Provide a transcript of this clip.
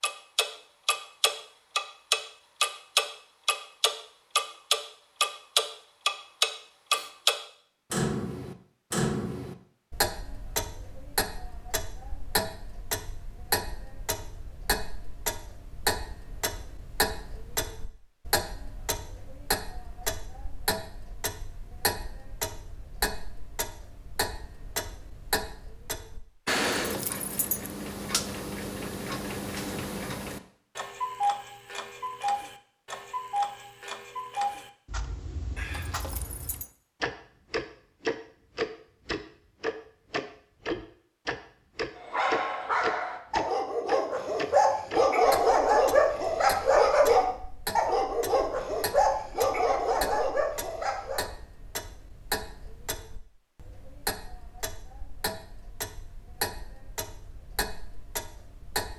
(no speech)